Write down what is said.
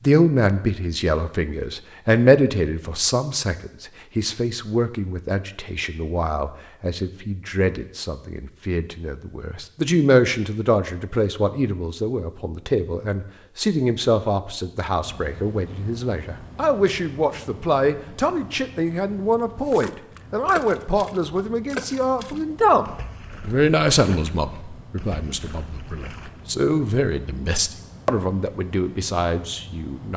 The old man bit his yellow fingers, and meditated for some seconds, his face working with agitation the while, as if he dreaded something and feared to know the worst. The Jew motioned to the Dodger to place what eatables there were upon the table, and, seating himself opposite the housebreaker, waited his leisure. "I wish you'd watched the play. Tommy Chitling hadn't won a point, and I went partners with him against the Artful and Dumb." "Very nice animals, Mum," replied Mr. Bumble grimly. "So very domestic. One of them that would do it besides you